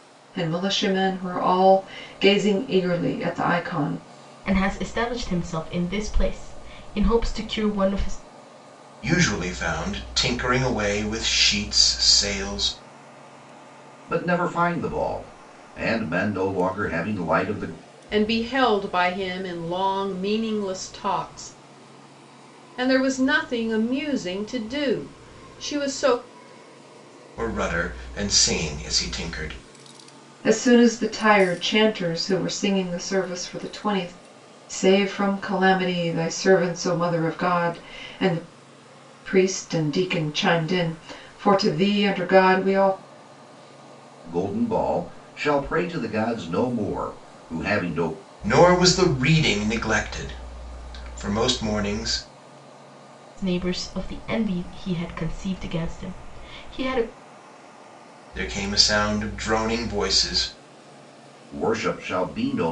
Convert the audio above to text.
and militiamen were all gazing eagerly at the icon. And has established himself in this place, in hopes to cure one of his... Usually found tinkering away with sheets, sails... but never find the ball, and men no longer having light of the... and be held by him in long, meaningless talks. And there was nothing amusing to do. She was so... or rudder and singing as he tinkered. As soon as the tired chanters who were singing the service for the 20th, "Save from calamity thy servants, O Mother of God," and the priest and deacon chimed in, "For to thee under God we all..." Golden ball shall pray to the gods no more, who having no... Nor was the reading neglected, for most mornings... neighbors of the envy he had conceived against him. He had a... There came a sound of droning voices. Worship shall be no